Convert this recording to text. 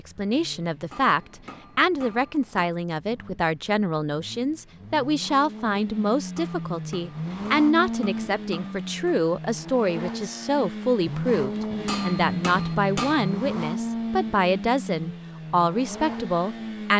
explanation of the fact, and the reconciling of it with our general notions, that we shall find most difficulty, and not in accepting for true a story which is so fully proved, and that not by one witness, but by a dozen, all respectable, and